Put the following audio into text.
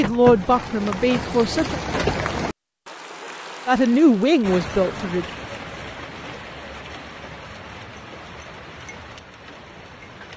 Lord Buckingham obeyed for such that a new wing was built to Ridgeway.